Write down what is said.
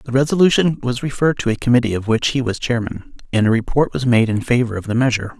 The resolution was referred to a committee of which he was chairman, and a report was made in favor of the measure.